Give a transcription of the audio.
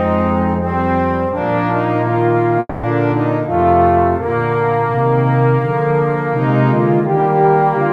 (no speech)